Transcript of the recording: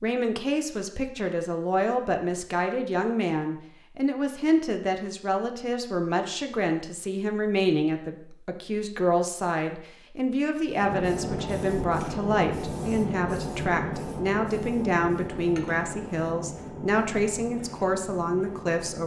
Raymond Case was pictured as a loyal but misguided young man, and it was hinted that his relatives were much chagrined to see him remaining at the accused girl's side in view of the evidence which had been brought to light. The inhabited tract, now dipping down between grassy hills, now tracing its course along the cliffs